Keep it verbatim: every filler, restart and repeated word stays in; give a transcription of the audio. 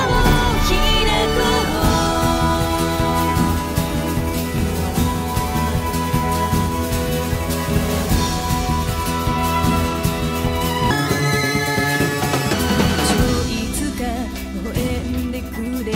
(no speech)